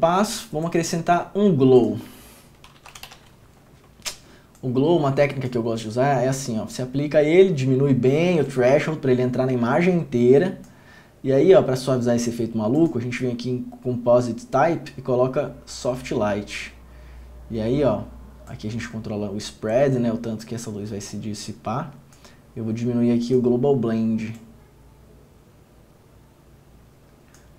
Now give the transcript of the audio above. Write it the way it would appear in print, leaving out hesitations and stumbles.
passo, vamos acrescentar um glow. O glow, uma técnica que eu gosto de usar é assim, ó, você aplica ele, diminui bem o threshold para ele entrar na imagem inteira. E aí, ó, para suavizar esse efeito maluco, a gente vem aqui em Composite Type e coloca Soft Light. E aí, ó, aqui a gente controla o spread, né, o tanto que essa luz vai se dissipar. Eu vou diminuir aqui o Global Blend.